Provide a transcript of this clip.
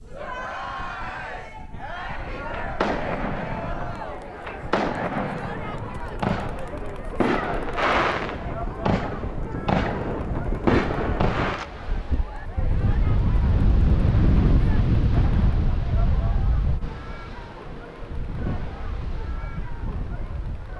(no speech)